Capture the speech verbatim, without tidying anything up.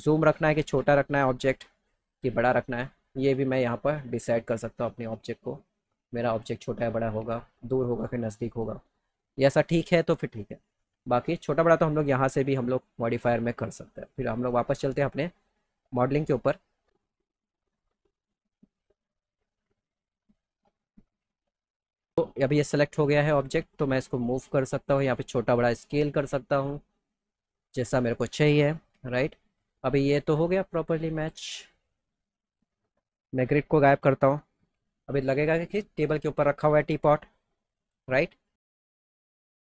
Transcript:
Zoom रखना है कि छोटा रखना है ऑब्जेक्ट कि बड़ा रखना है, ये भी मैं यहाँ पर डिसाइड कर सकता हूँ अपने ऑब्जेक्ट को। मेरा ऑब्जेक्ट छोटा है बड़ा होगा, दूर होगा फिर नज़दीक होगा, ये ऐसा ठीक है तो फिर ठीक है। बाकी छोटा बड़ा तो हम लोग यहाँ से भी हम लोग मॉडिफायर में कर सकते हैं। फिर हम लोग वापस चलते हैं अपने मॉडलिंग के ऊपर। तो अभी ये सेलेक्ट हो गया है ऑब्जेक्ट, तो मैं इसको मूव कर सकता हूँ, यहाँ पे छोटा बड़ा स्केल कर सकता हूँ जैसा मेरे को चाहिए, राइट। अभी ये तो हो गया प्रॉपरली मैच। मैं ग्रिड को गायब करता हूँ। अभी लगेगा कि टेबल के ऊपर रखा हुआ है टी पॉट, राइट।